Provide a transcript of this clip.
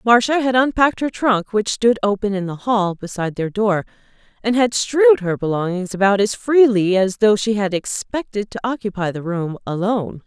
Marcia had unpacked her trunk, which stood open in the hall beside their door, and had strewed her belongings about as freely as though she had expected to occupy the room alone.